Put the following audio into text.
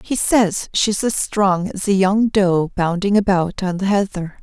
He says she's as strong as a young doe bounding about on the heather.